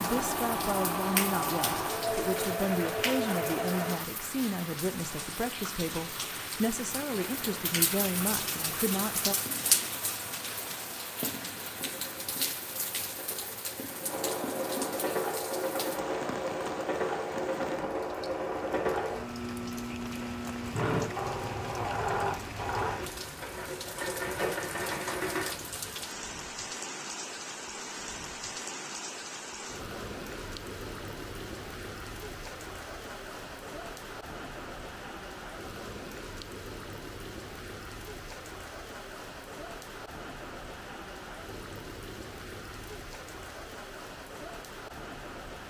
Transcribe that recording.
This scrap of, I knew not what, which had been the occasion of the enigmatic scene I had witnessed at the breakfast table, necessarily interested me very much, and I could not help